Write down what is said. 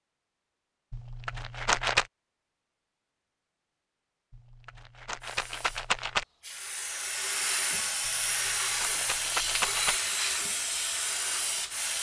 (no speech)